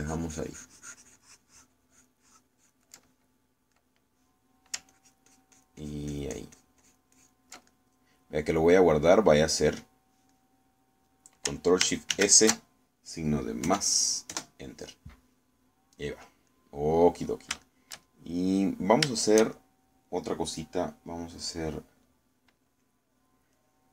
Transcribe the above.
dejamos ahí. Y ahí. Vea que lo voy a guardar, vaya a hacer Control-Shift-S, signo de más, Enter. Y ahí va. Okidoki. Y vamos a hacer otra cosita. Vamos a hacer